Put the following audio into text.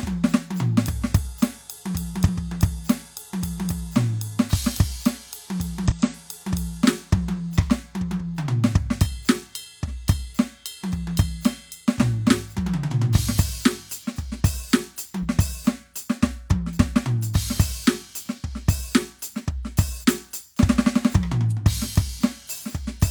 (no speech)